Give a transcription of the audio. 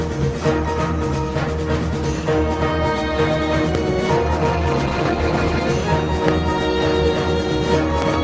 (no speech)